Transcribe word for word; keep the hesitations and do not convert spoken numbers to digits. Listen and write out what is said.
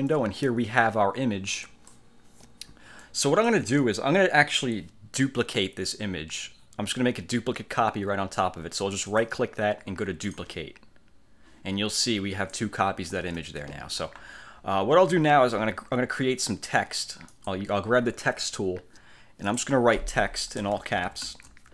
window, and here we have our image. So what I'm going to do is I'm going to actually duplicate this image. I'm just going to make a duplicate copy right on top of it. So I'll just right click that and go to duplicate. And you'll see we have two copies of that image there now. So uh, what I'll do now is I'm going to I'm going to create some text. I'll, I'll grab the text tool, and I'm just going to write text in all caps.